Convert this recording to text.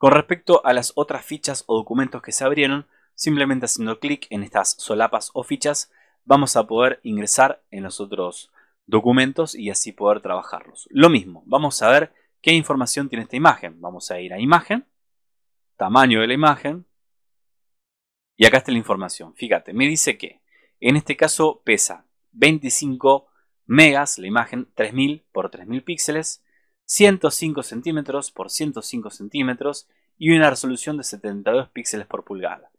Con respecto a las otras fichas o documentos que se abrieron, simplemente haciendo clic en estas solapas o fichas vamos a poder ingresar en los otros documentos y así poder trabajarlos. Lo mismo, vamos a ver qué información tiene esta imagen. Vamos a ir a imagen, tamaño de la imagen y acá está la información. Fíjate, me dice que en este caso pesa 25 megas la imagen, 3000 por 3000 píxeles, 105 centímetros por 105 centímetros y una resolución de 72 píxeles por pulgada.